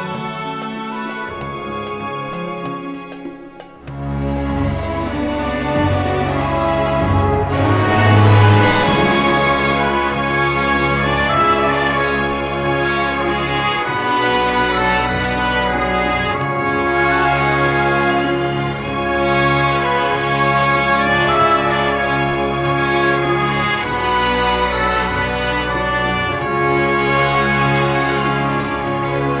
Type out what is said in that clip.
(no speech)